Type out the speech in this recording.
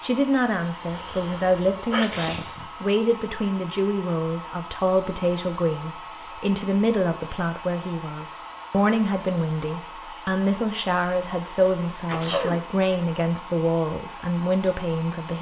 She did not answer, but without lifting her breast, waded between the dewy rows of tall potato green into the middle of the plot where he was. Morning had been windy, and little showers had sowed themselves like rain against the walls and window panes of the